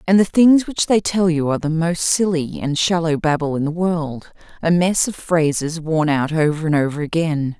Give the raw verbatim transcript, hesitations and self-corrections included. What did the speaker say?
And the things which they tell you are the most silly and shallow babble in the world, a mess of phrases worn out over and over again.